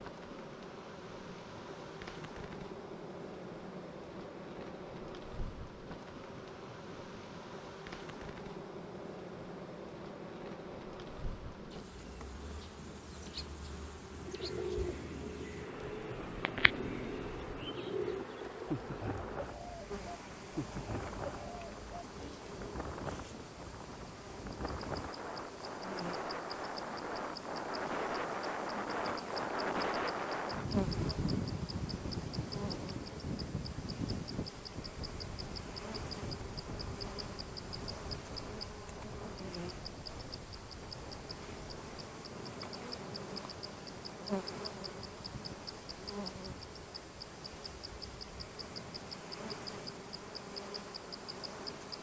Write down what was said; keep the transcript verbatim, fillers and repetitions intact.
(no speech)